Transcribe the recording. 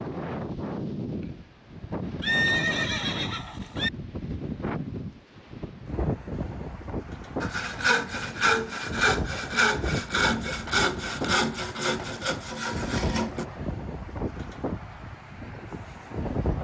(no speech)